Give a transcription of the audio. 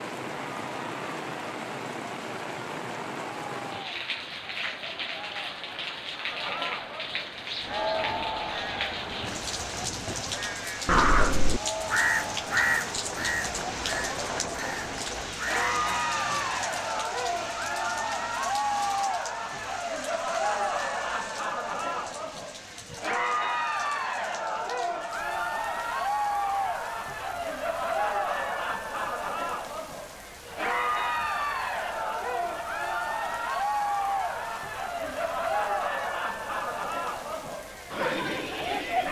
(no speech)